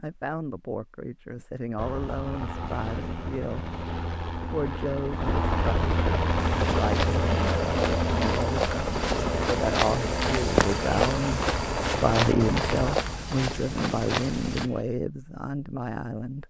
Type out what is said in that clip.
I found the poor creature sitting all alone astride of the wheel. Poor Job was crushed, like so that all his years were drowned, while he himself was driven by wind and waves onto my island.